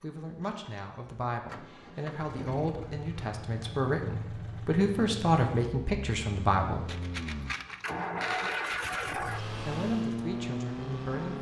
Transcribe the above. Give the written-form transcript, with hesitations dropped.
We've learned much now of the Bible, and of how the Old and New Testaments were written. But who first thought of making pictures from the Bible? And one of the 3 children in the burning